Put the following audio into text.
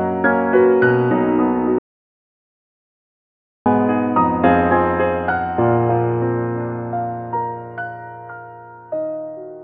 (no speech)